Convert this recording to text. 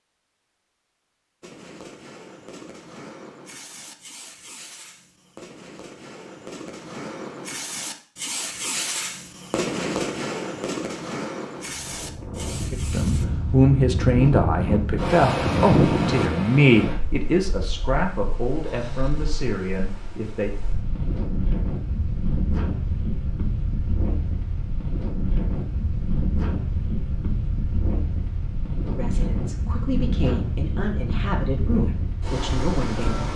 Whom his trained eye had picked up. Oh, dear me! It is a scrap of old Ephraim the Syrian, if they... Residence quickly became an uninhabited ruin, which no one dared